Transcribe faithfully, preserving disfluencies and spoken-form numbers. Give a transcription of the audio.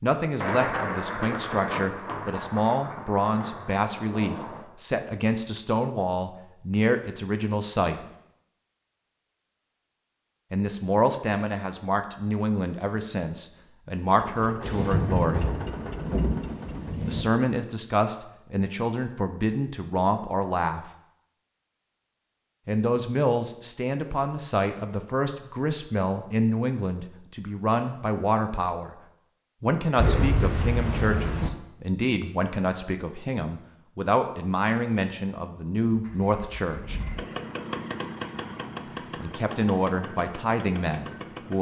Nothing is left of this quaint structure but a small bronze bas-relief set against a stone wall near its original site. And this moral stamina has marked New England ever since, and marked her to her glory. The sermon is discussed, and the children forbidden to romp or laugh. And those mills stand upon the site of the first grist mill in New England to be run by water power. One cannot speak of Hingham churches, indeed one cannot speak of Hingham, without admiring mention of the new North Church, and kept in order by tithing men,